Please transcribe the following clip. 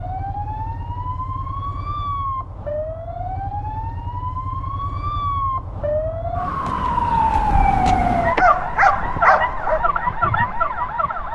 (no speech)